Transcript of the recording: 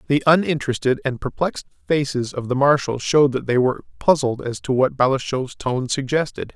The uninterested and perplexed faces of the marshals showed that they were puzzled as to what Balashëv's tone suggested.